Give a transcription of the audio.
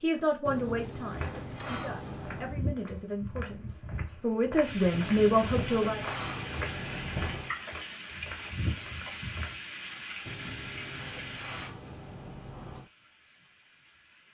He is not one to waste time. He does. Every minute is of importance. For with this wind may well hope to arrive.